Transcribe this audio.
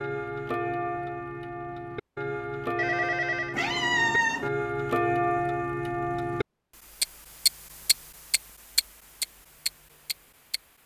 (no speech)